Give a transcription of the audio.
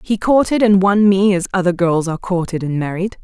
He courted and won me as other girls are courted and married.